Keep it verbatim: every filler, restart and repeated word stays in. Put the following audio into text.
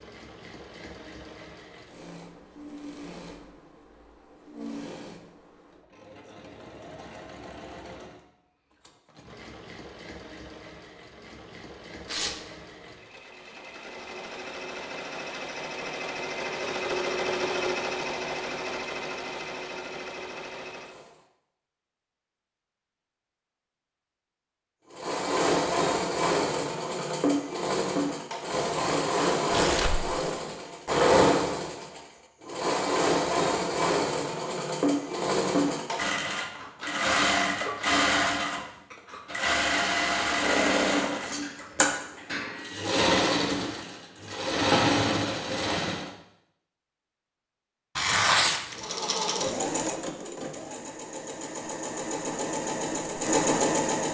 (no speech)